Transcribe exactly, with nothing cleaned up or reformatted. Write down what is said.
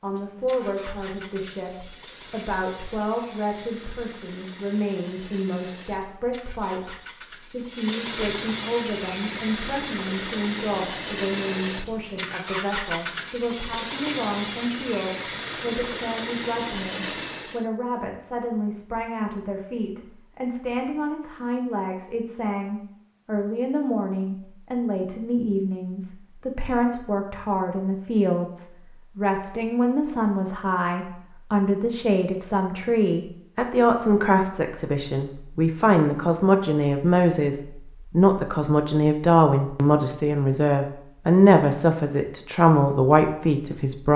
On the forward part of the ship about twelve wretched persons remained in most desperate plight, the seas breaking over them and threatening to engulf the remaining portion of the vessel. They were passing along some fields where the corn was ripening, when a rabbit suddenly sprang out at their feet, and standing on its hind legs it sang early in the morning and late in the evenings. The parents worked hard in the fields, resting when the sun was high under the shade of some tree. At the Arts and Crafts exhibition we find the cosmogony of Moses, not the cosmogony of Darwin. Modesty and reserve, and never suffers it to trammel the white feet of his bride.